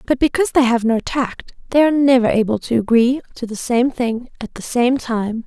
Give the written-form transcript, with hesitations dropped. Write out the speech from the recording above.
But because they have no tact, they are never able to agree to the same thing at the same time